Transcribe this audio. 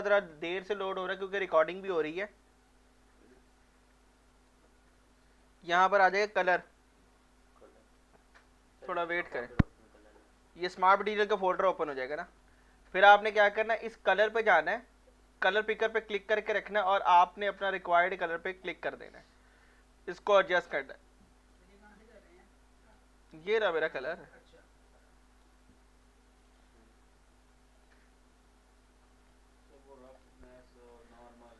जरा देर से लोड हो रहा है क्योंकि रिकॉर्डिंग भी हो रही है। यहाँ पर आ जाएगा कलर, थोड़ा वेट करें, ये स्मार्ट मटीरियल का फोल्डर ओपन हो जाएगा ना। फिर आपने क्या करना है, इस कलर पे जाना है, कलर पिकर पे क्लिक करके रखना है और आपने अपना रिक्वायर्ड कलर पे क्लिक कर देना है, इसको एडजस्ट करना है। ये रहा मेरा कलर,